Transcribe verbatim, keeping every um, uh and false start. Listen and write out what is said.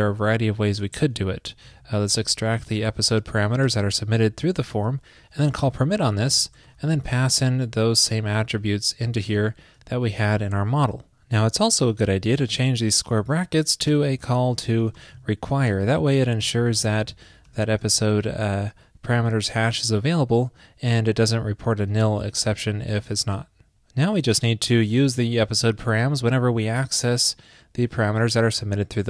There are a variety of ways we could do it. Uh, let's extract the episode parameters that are submitted through the form, and then call permit on this, and then pass in those same attributes into here that we had in our model. Now it's also a good idea to change these square brackets to a call to require. That way it ensures that that episode uh, parameters hash is available, and it doesn't report a nil exception if it's not. Now we just need to use the episode params whenever we access the parameters that are submitted through the